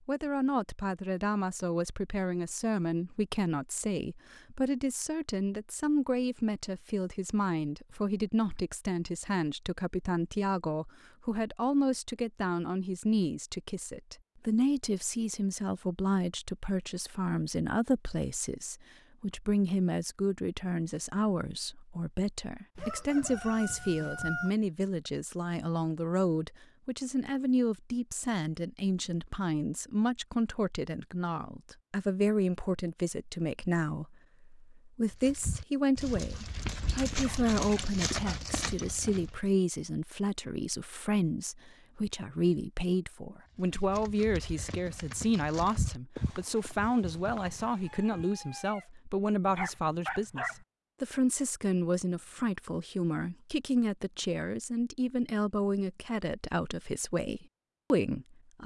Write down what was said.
Whether or not Padre Damaso was preparing a sermon, we cannot say, but it is certain that some grave matter filled his mind, for he did not extend his hand to Capitan Tiago, who had almost to get down on his knees to kiss it. The native sees himself obliged to purchase farms in other places, which bring him as good returns as ours, or better. Extensive rice fields and many villages lie along the road, which is an avenue of deep sand and ancient pines, much contorted and gnarled. I have a very important visit to make now. With this, he went away. I prefer open attacks to the silly praises and flatteries of friends, which are really paid for. When 12 years he scarce had seen, I lost him, but so found as well I saw he could not lose himself, but went about his father's business. The Franciscan was in a frightful humor, kicking at the chairs and even elbowing a cadet out of his way.